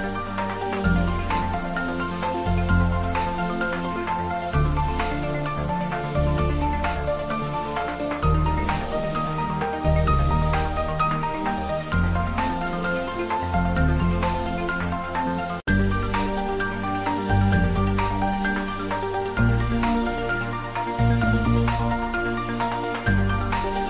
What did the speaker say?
(no speech)